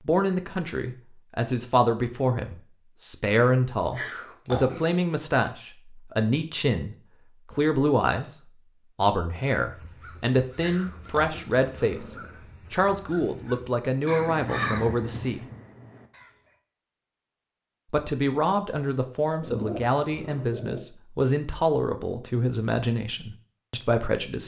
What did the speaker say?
born in the country as his father before him, spare and tall, with a flaming mustache, a neat chin, clear blue eyes, auburn hair, and a thin, fresh red face, Charles Gould looked like a new arrival from over the sea. But to be robbed under the forms of legality and business was intolerable to his imagination, by prejudice.